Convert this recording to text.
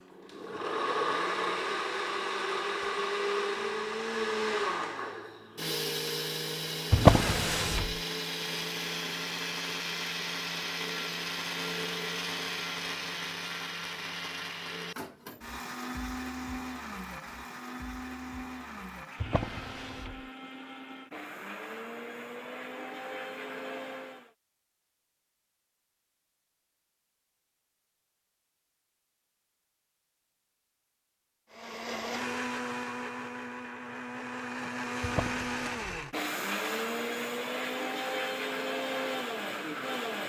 (no speech)